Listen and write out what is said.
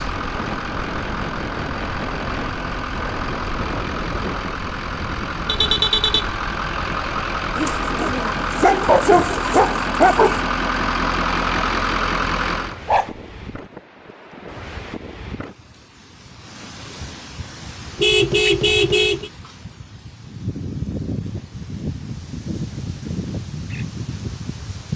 (no speech)